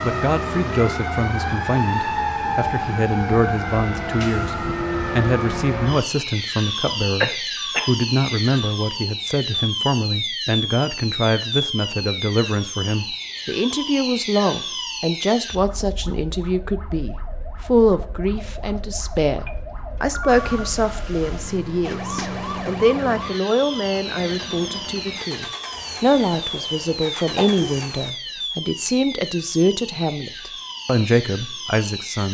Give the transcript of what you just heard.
But God freed Joseph from his confinement, after he had endured his bonds 2 years, and had received no assistance from the cupbearer, who did not remember what he had said to him formerly, and God contrived this method of deliverance for him. The interview was long, and just what such an interview could be, full of grief and despair. I spoke him softly and said yes, and then like a loyal man I reported to the king. No light was visible from any window, and it seemed a deserted hamlet. And Jacob, Isaac's son,